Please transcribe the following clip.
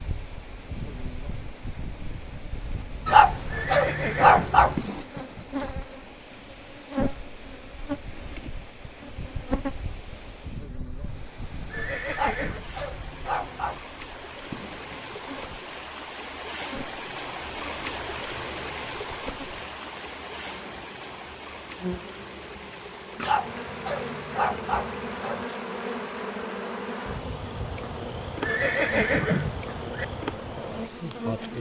Hot